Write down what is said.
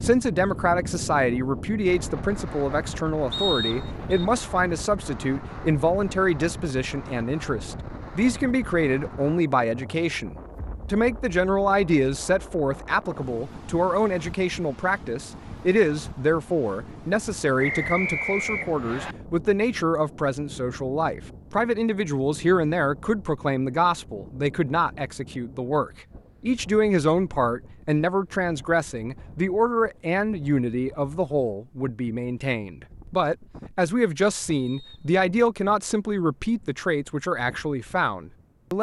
Since a democratic society repudiates the principle of external authority, it must find a substitute in voluntary disposition and interest. These can be created only by education. To make the general ideas set forth applicable to our own educational practice, it is, therefore, necessary to come to closer quarters with the nature of present social life. Private individuals here and there could proclaim the gospel, they could not execute the work. Each doing his own part and never transgressing, the order and unity of the whole would be maintained. But, as we have just seen, the ideal cannot simply repeat the traits which are actually found.